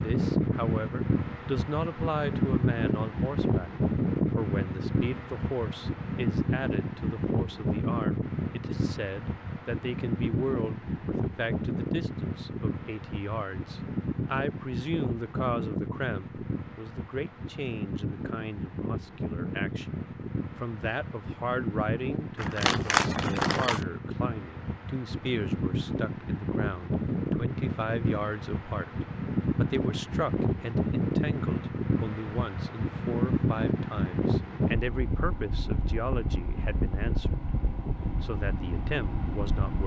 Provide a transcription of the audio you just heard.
This, however, does not apply to a man on horseback, for when the speed of the horse is added to the force of the arm, it is said that they can be whirled with effect to the distance of 80 yards. I presume the cause of the cramp was the great change in the kind of muscular action, from that of hard riding to that of still harder climbing. 2 spears were stuck in the ground 25 yards apart, but they were struck and entangled only once in 4 or 5 times, and every purpose of geology had been answered, so that the attempt was not